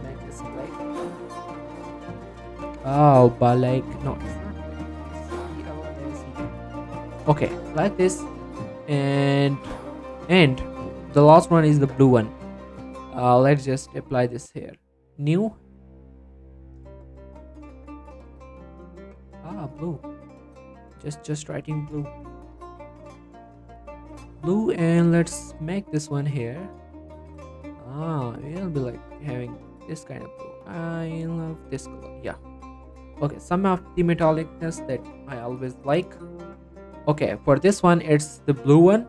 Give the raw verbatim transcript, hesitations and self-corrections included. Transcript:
Legacy Lake. Oh, but like, no, it's not. Okay, like this, and and the last one is the blue one. Uh, let's just apply this here. New. Ah, blue. Just just writing blue. Blue, and let's make this one here. Ah, it'll be like having this kind of blue. I love this color. Yeah. Okay, some of the metallicness that I always like. Okay, for this one it's the blue one,